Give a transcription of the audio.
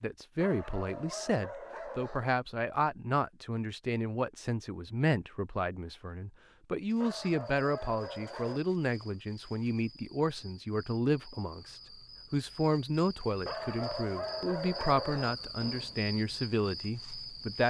That's very politely said, though perhaps I ought not to understand in what sense it was meant, replied Miss Vernon. But you will see a better apology for a little negligence when you meet the Orsons you are to live amongst, whose forms no toilet could improve. It would be proper not to understand your civility, but that